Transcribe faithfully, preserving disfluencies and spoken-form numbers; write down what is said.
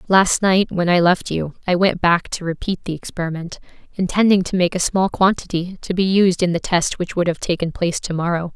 Last night, when I left you, I went back to repeat the experiment, intending to make a small quantity to be used in the test which would have taken place tomorrow.